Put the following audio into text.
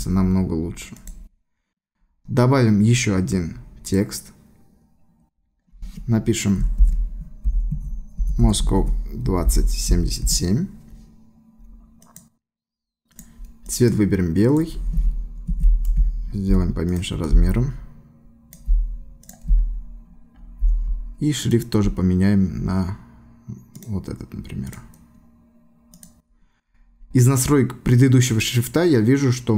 намного лучше. Добавим еще один текст. Напишем Moscow 2077. Цвет выберем белый. Сделаем поменьше размером. И шрифт тоже поменяем на вот этот, например. Из настроек предыдущего шрифта я вижу, что